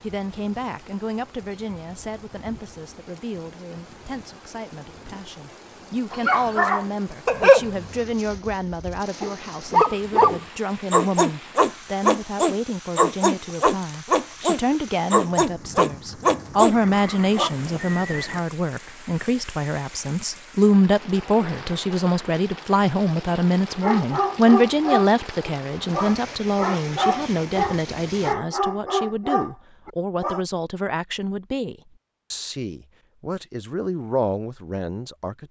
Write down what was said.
He then came back, and going up to Virginia, said with an emphasis that revealed her intense excitement of passion, "You can always remember that you have driven your grandmother out of your house in favor of a drunken woman." Then, without waiting for Virginia to reply, she turned again and went upstairs. All her imaginations of her mother's hard work, increased by her absence, loomed up before her till she was almost ready to fly home without a minute's warning. When Virginia left the carriage and went up to Laurine, she had no definite idea as to what she would do, or what the result of her action would be. See, what is really wrong with Wren's architecture?